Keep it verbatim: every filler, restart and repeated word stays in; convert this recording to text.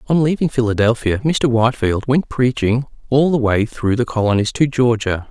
On leaving Philadelphia, Mister Whitefield went preaching all the way through the colonies to Georgia.